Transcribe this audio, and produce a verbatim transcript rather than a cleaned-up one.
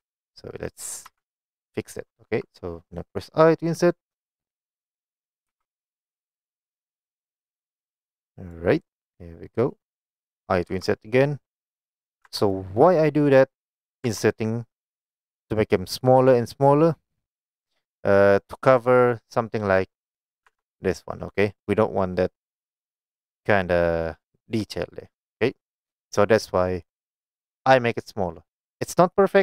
So let's fix it. Okay, so now press I to insert. All right, here we go. I to insert again. So why I do that, inserting to make them smaller and smaller, uh, to cover something like this one. Okay, we don't want that kind of detail there. Okay, so that's why I make it smaller. It's not perfect.